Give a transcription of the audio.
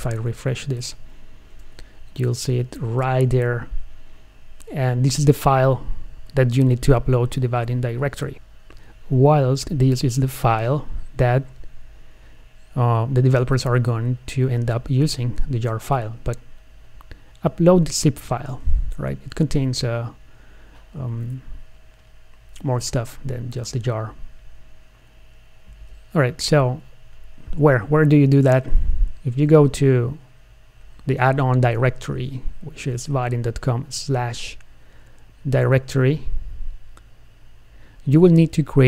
If I refresh this, you'll see it right there. And this is the file that you need to upload to the Vaadin directory. Whilst this is the file that the developers are going to end up using, the jar file. But upload the zip file, right? It contains more stuff than just the jar. All right, so where do you do that? If you go to the add-on directory, which is vaadin.com/directory, you will need to create